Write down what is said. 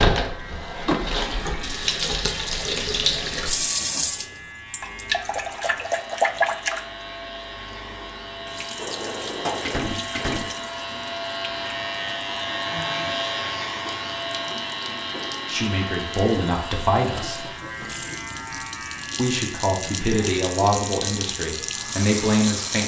Shoemaker is bold enough to fight us. We should call stupidity a laudable industry, and they blame his faint